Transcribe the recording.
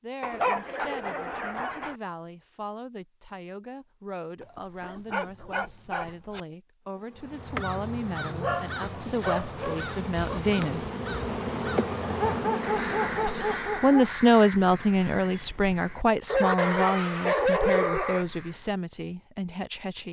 There, instead of returning to the valley, follow the Tioga Road around the northwest side of the lake, over to the Tuolumne Meadows, and up to the west base of Mount Dana. When the snow is melting in early spring, are quite small in volume as compared with those of Yosemite and Hetch Hetchy.